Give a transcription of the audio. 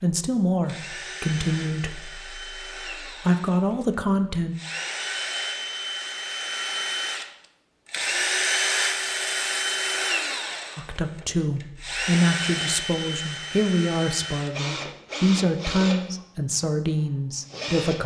And still more continued. I've got all the content. Locked up too, and at your disposal. Here we are, Spargo. These are tons and sardines.